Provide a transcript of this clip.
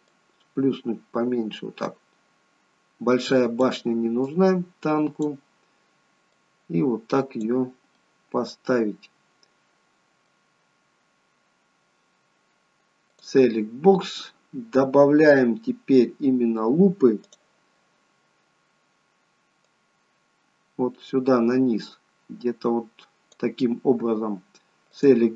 плюснуть поменьше вот так. Большая башня не нужна танку. И вот так ее поставить. Select Box. Добавляем теперь именно лупы. Вот сюда на низ. Где-то вот таким образом. Select